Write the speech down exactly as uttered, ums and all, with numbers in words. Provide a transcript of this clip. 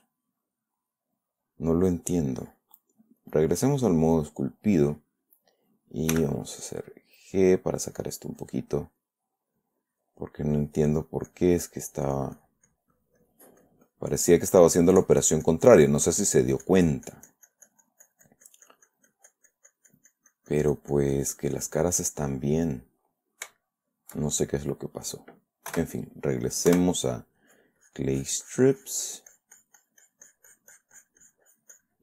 No lo entiendo. Regresemos al modo esculpido. Y vamos a hacer G para sacar esto un poquito. Porque no entiendo por qué es que estaba... Parecía que estaba haciendo la operación contraria. No sé si se dio cuenta. Pero pues que las caras están bien. No sé qué es lo que pasó. En fin, regresemos a Clay Strips.